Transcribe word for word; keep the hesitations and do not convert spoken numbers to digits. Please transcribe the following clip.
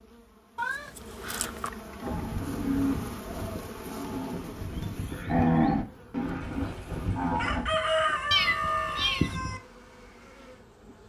(no speech)